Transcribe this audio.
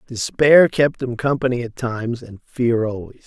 Despair kept him company at times, and fear always.